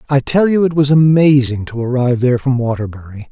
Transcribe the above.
I tell you it was amazing to arrive there from Waterbury.